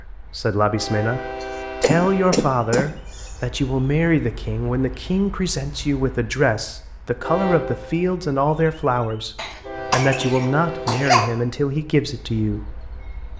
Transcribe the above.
said Labismena. "Tell your father that you will marry the king when the king presents you with a dress the color of the fields and all their flowers, and that you will not marry him until he gives it to you.